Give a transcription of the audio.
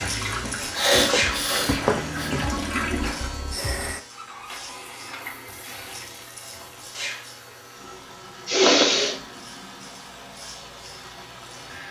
(no speech)